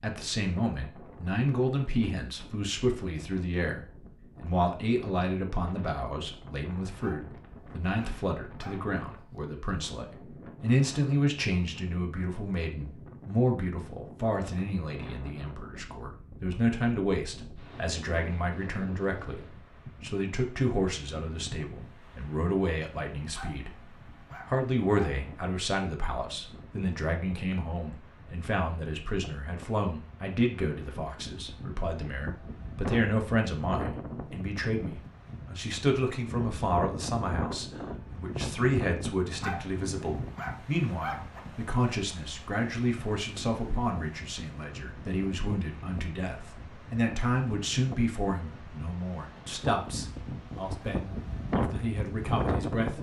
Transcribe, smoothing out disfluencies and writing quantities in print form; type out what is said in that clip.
At the same moment, 9 golden peahens flew swiftly through the air, and while 8 alighted upon the boughs, laden with fruit, the 9th fluttered to the ground where the prince lay, and instantly was changed into a beautiful maiden, more beautiful far than any lady in the emperor's court. There was no time to waste, as the dragon might return directly, so they took 2 horses out of the stable and rode away at lightning speed. Hardly were they out of sight of the palace than the dragon came home and found that his prisoner had flown. "I did go to the foxes," replied the mare, "but they are no friends of mine, and betrayed me." And she stood looking from afar at the summer house, in which 3 heads were distinctly visible. Meanwhile, the consciousness gradually forced itself upon Richard St. Leger that he was wounded unto death, and that time would soon be for him no more. Stubbs asked Ben, after he had recovered his breath.